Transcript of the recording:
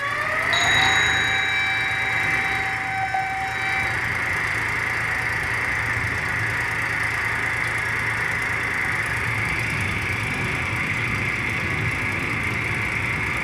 (no speech)